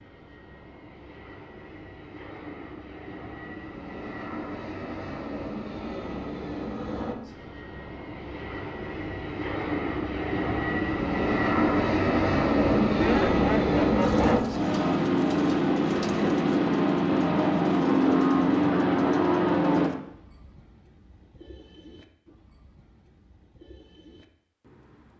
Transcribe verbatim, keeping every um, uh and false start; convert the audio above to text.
(no speech)